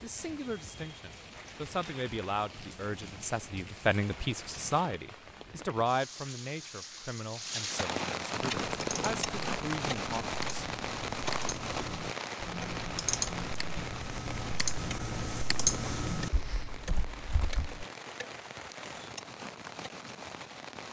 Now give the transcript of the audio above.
This singular distinction, though something may be allowed for the urgent necessity of defending the peace of society, is derived from the nature of criminal and civil jurisprudence, as to the Parisian populace.